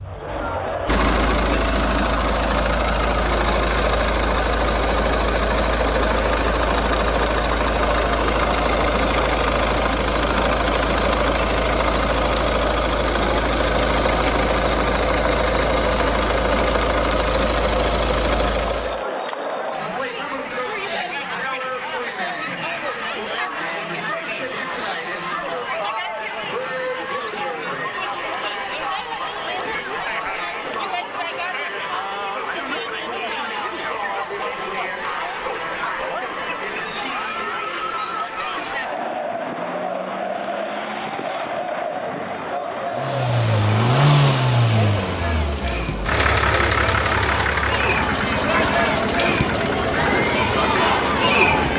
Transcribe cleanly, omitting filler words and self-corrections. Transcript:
(no speech)